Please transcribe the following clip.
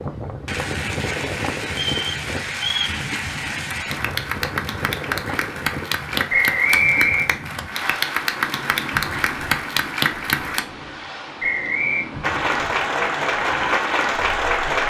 (no speech)